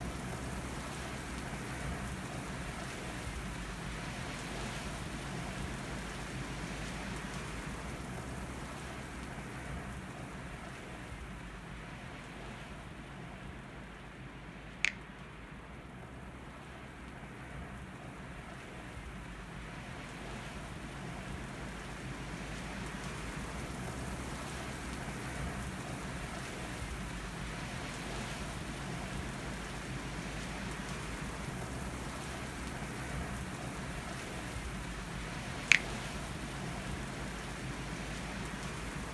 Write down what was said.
(no speech)